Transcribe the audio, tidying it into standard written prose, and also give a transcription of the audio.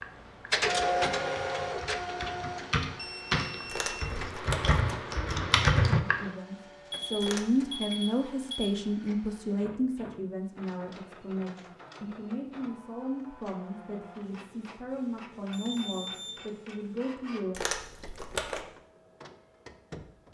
So we have no hesitation in postulating such events in our explanation. And to make him a solemn promise that he would see Pharaoh Macquarie no more, that he would go to Europe.